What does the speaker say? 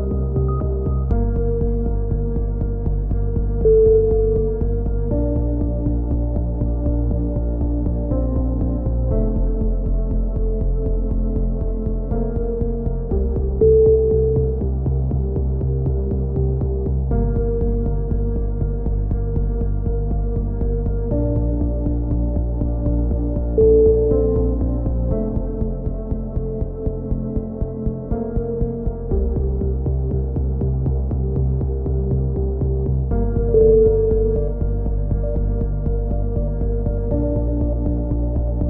(no speech)